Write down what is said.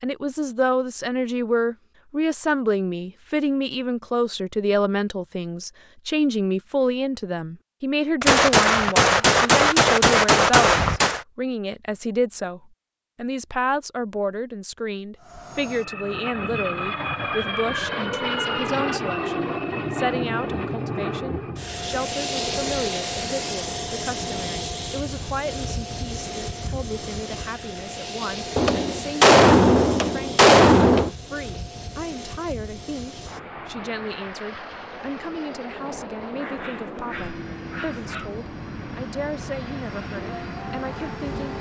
and it was as though this energy were reassembling me, fitting me even closer to the elemental things, changing me fully into them. He made her drink the wine and water, and then he showed her where the bell was, ringing it as he did so. And these paths are bordered and screened, figuratively and literally, with bush and trees of his own selection, setting out on cultivation, sheltered with the familiar, the habitual, the customary. It was a quietness and peace that held within it a happiness at one and the same time, tranquil, free. "I am tired, I think," she gently answered. "I'm coming into the house again made me think of Papa. Servants told. I dare say you never heard it. And I kept thinking,